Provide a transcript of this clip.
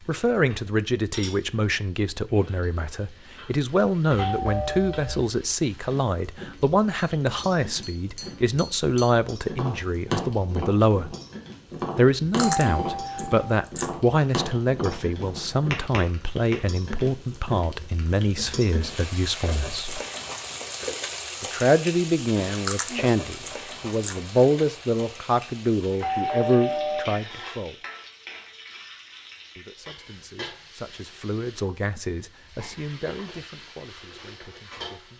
Referring to the rigidity which motion gives to ordinary matter, it is well known that when two vessels at sea collide, the one having the higher speed is not so liable to injury as the one with the lower. There is no doubt but that wireless telegraphy will some time play an important part in many spheres of usefulness. The tragedy began with Chanty, who was the boldest little cockadoodle who ever tried to crow. That substances, such as fluids or gases, assume very different qualities when put into different